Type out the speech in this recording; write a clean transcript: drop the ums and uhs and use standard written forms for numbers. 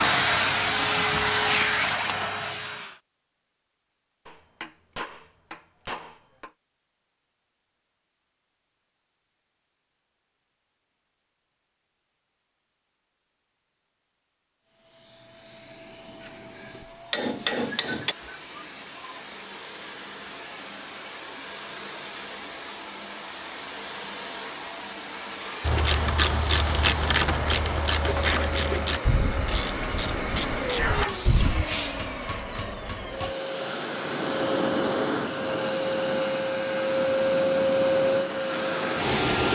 (no speech)